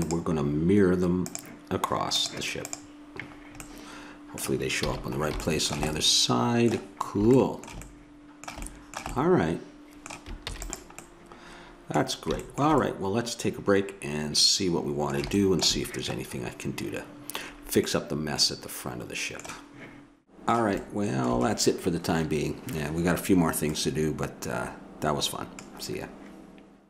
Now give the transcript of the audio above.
we're going to mirror them across the ship. Hopefully they show up on the right place on the other side. Cool. All right. That's great. All right, well, let's take a break and see what we want to do and see if there's anything I can do to fix up the mess at the front of the ship. All right, well, that's it for the time being. Yeah, we got a few more things to do, but that was fun. See ya.